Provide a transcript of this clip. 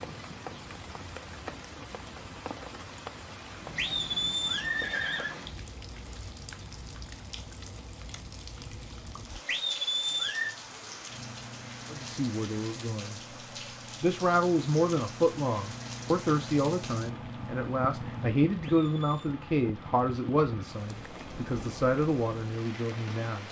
See where they were going. This rattle was more than a foot long. We're thirsty all the time, and at last I hated to go to the mouth of the cave, hot as it was inside, because the sight of the water nearly drove me mad.